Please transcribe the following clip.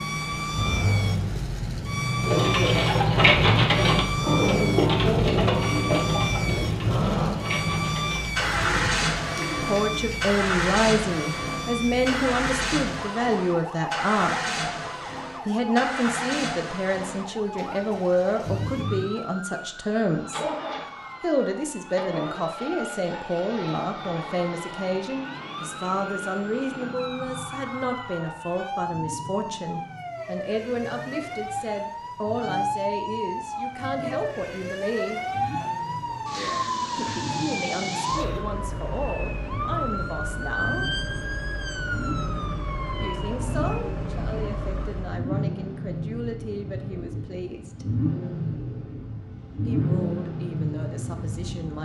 Torch of early rising, as men who understood the value of that art. He had not conceived that parents and children ever were or could be on such terms. "Hilda, this is better than coffee," as St. Paul remarked on a famous occasion. His father's unreasonableness had not been a fault but a misfortune. And Edwin, uplifted, said, "All I say is, you can't help what you believe." It could be clearly understood once for all. I'm the boss now. "You think so?" Charlie affected an ironic incredulity, but he was pleased. He ruled, even though the supposition might